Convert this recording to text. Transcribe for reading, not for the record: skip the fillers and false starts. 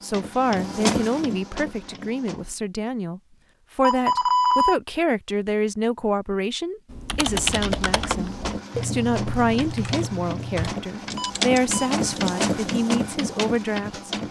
So far, there can only be perfect agreement with Sir Daniel, for that, without character there is no cooperation, is a sound maxim. Pigs do not pry into his moral character. They are satisfied that he meets his overdrafts